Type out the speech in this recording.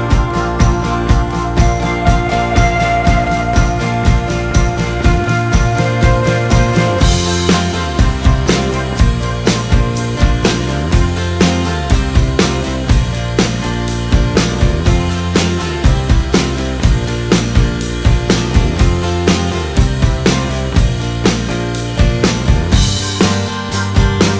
(no speech)